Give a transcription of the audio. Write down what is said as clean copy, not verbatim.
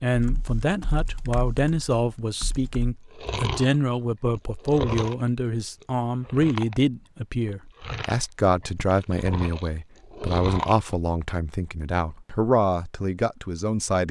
And from that hut, while Denisov was speaking, a general with a portfolio under his arm really did appear. I asked God to drive my enemy away, but I was an awful long time thinking it out. Hurrah, till he got to his own side